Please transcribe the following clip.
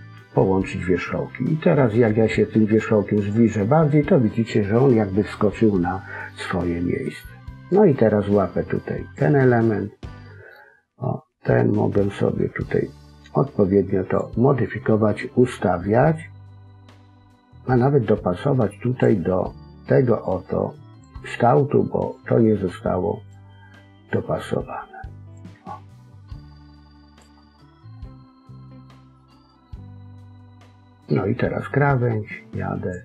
połączyć wierzchołki. I teraz jak ja się tym wierzchołkiem zbliżę bardziej, to widzicie, że on jakby wskoczył na swoje miejsce. No i teraz łapę tutaj ten element. O, ten mogę sobie tutaj odpowiednio to modyfikować, ustawiać, a nawet dopasować tutaj do tego oto kształtu, bo to nie zostało dopasowane. No i teraz krawędź, jadę.